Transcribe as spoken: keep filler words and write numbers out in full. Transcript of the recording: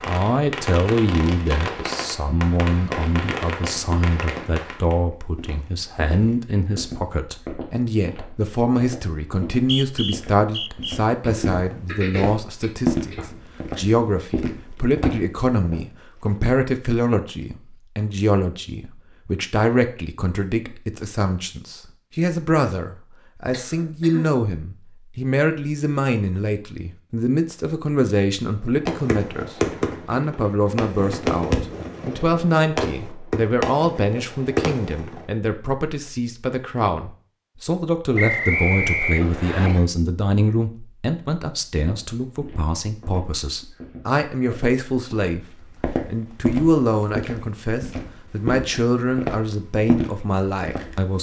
I tell you there is someone on the other side of that door putting his hand in his pocket. And yet, the former history continues to be studied side by side with the laws of statistics, geography, political economy, comparative philology, and geology, which directly contradict its assumptions. He has a brother. I think you know him. He married Lise Meinen lately. In the midst of a conversation on political matters, Anna Pavlovna burst out. In twelve ninety, they were all banished from the kingdom and their property seized by the crown. So the doctor left the boy to play with the animals in the dining room and went upstairs to look for passing porpoises. I am your faithful slave, and to you alone I can confess that my children are the bane of my life. I was